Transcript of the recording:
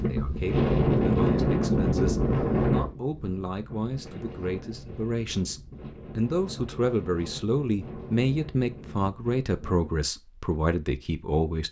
They are capable of the highest excellences, are open likewise to the greatest aberrations, and those who travel very slowly may yet make far greater progress, provided they keep always